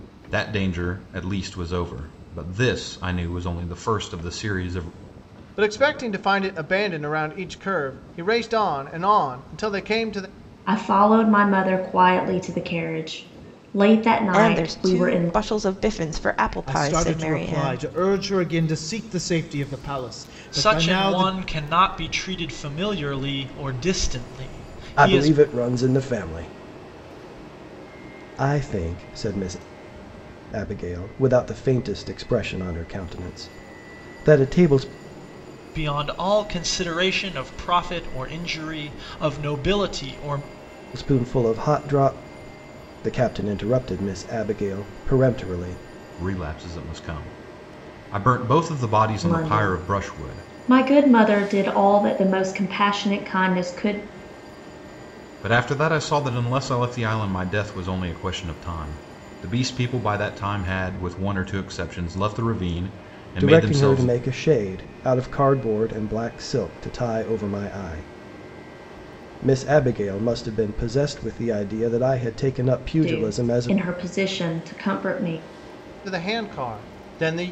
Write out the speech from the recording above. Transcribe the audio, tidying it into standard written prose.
That danger, at least, was over. But this, I knew, was only the first of the series of... But expecting to find it abandoned around each curve, he raced on until they came to the... I followed my mother quietly to the carriage. Late that night, we were in... bushels of biffins for apple pie, said Mary Ann. I started to reply, to urge her again to seek the safety of the palace. Such an one cannot be treated familiarly or distantly. I believe it runs in the family. I think, said Miss Abigail, without the faintest expression on her countenance, that a table's... beyond all consideration of profit or injury, of nobility or... a spoonful of hot drop... The captain interrupted Miss Abigail peremptorily. Relapses that must come. I burnt both of the bodies on the pyre of brushwood. My good mother did all that the most compassionate kindness could... But after that I saw that unless I left the island, my death was only a question of time. The Beast People by that time had, with 1 or 2 exceptions, left the ravine and made themselves... Directing her to make a shade out of cardboard and black silk to tie over my eye. Miss Abigail must have been possessed with the idea that I had taken up pugilism as a... in her position to comfort me. To the hand car. Then the